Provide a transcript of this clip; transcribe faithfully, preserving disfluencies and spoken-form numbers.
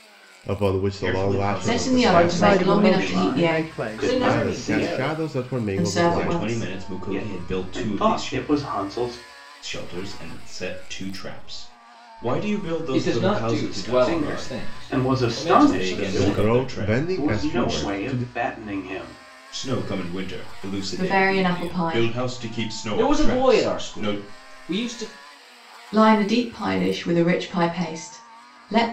Up all the which the long lashes. Setting the oven to make long enough to heat the egg. Cast shadows, that's where Mabel was like. twenty minutes, Mukuli had built two of these. It was Hansel's shelters and set two traps. Why do you build those little houses to dwell on those things? And was astonished that there was no way of fattening him. Snow come in winter, elucidate. Bavarian apple pie. Build house to keep snow. There was a boy at our school. No. We used to line a deep pie dish with a rich pie paste. Let